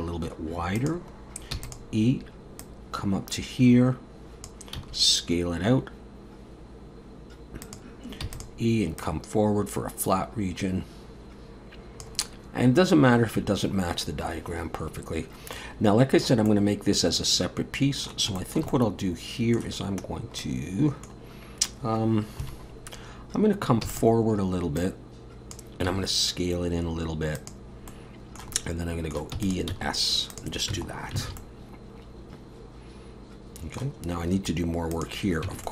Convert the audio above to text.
a little bit wider. E, come up to here, scale it out. E and come forward for a flat region. And it doesn't matter if it doesn't match the diagram perfectly. Now, like I said, I'm going to make this as a separate piece. So I think what I'll do here is I'm going to come forward a little bit, and I'm going to scale it in a little bit. And then I'm going to go E and S and just do that. Okay. Now I need to do more work here, of course.